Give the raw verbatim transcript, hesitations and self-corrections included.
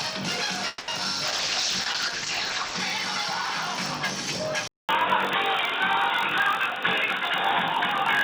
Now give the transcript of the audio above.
(no speech)